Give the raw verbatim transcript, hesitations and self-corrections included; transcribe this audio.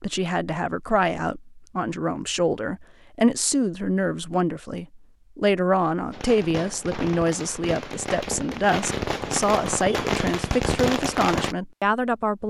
that she had to have her cry out on Jerome's shoulder, and it soothed her nerves wonderfully. Later on, Octavia, slipping noiselessly up the steps in the dusk, saw a sight that transfixed her with astonishment. Gathered up our